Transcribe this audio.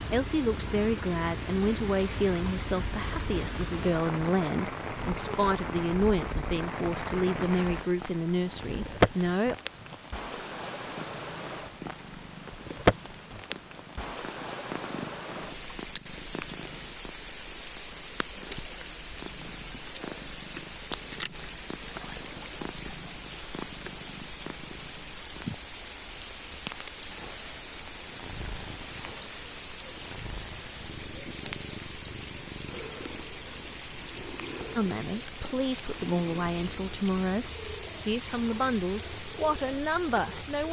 Elsie looked very glad and went away feeling herself the happiest little girl in the land, in spite of the annoyance of being forced to leave the merry group in the nursery. No, Oh, Mammy, please put them all away until tomorrow. Here come the bundles. What a number! No